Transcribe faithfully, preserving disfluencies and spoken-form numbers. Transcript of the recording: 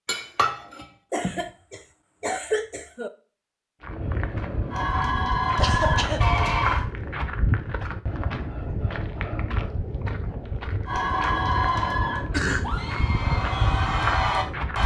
(no speech)